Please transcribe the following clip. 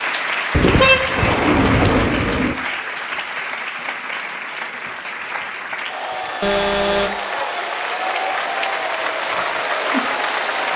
(no speech)